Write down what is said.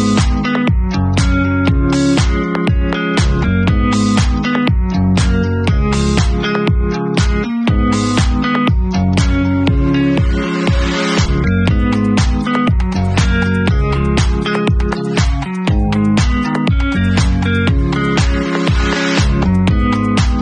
(no speech)